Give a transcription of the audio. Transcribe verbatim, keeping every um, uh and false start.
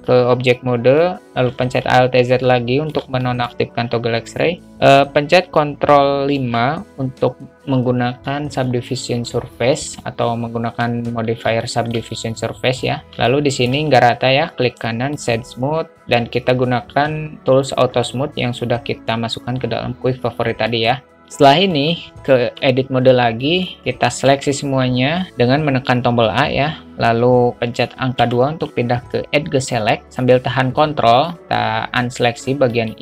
ke objek mode, lalu pencet Alt Z lagi untuk menonaktifkan toggle X-ray. Uh, pencet Ctrl lima untuk menggunakan subdivision surface atau menggunakan modifier subdivision surface ya. Lalu di sini nggak rata ya, klik kanan Shade Smooth dan kita gunakan tools Auto Smooth yang sudah kita masukkan ke dalam quick favorite tadi ya. Setelah ini ke edit mode lagi, kita seleksi semuanya dengan menekan tombol A ya. Lalu pencet angka dua untuk pindah ke Add ke Select. Sambil tahan Ctrl, kita unseleksi bagian